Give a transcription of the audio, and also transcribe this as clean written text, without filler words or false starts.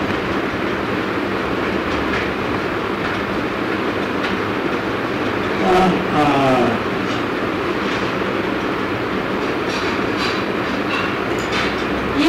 (no speech)